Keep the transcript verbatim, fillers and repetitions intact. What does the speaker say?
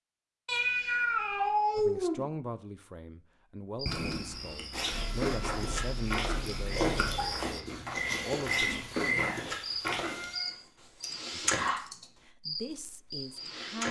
Having a strong bodily frame and well-formed skull, no less than seven muscular bones, all of which. This is how